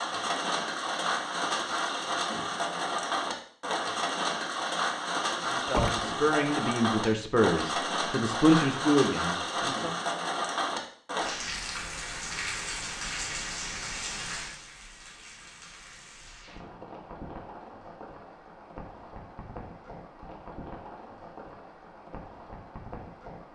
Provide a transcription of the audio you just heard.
Spurring the beams with their spurs, so the splinters flew again.